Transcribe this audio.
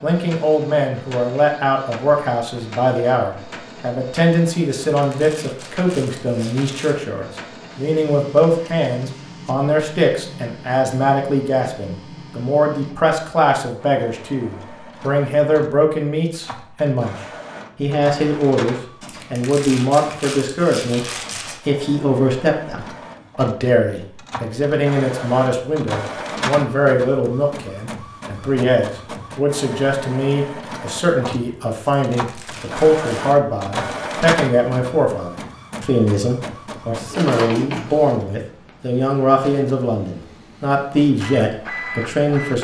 Blinking old men who are let out of workhouses by the hour have a tendency to sit on bits of coping stone in these churchyards, leaning with both hands on their sticks and asthmatically gasping. The more depressed class of beggars, too, bring hither broken meats and munch. He has his orders, and would be marked for discouragement if he overstepped them. A dairy, exhibiting in its modest window 1 very little milk can and 3 eggs, would suggest to me the certainty of finding the poultry hard by, pecking at my forefather. Extremism are similarly born with the young ruffians of London, not thieves yet, but training for